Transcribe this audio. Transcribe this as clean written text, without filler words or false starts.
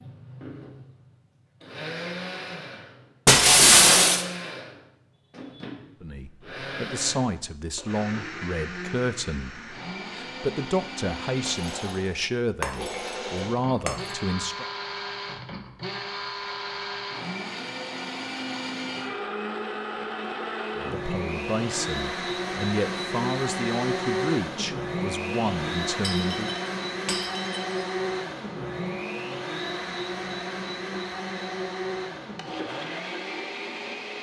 At the sight of this long red curtain, but the doctor hastened to reassure them, or rather to instruct. The polar basin, and yet far as the eye could reach was one interminable.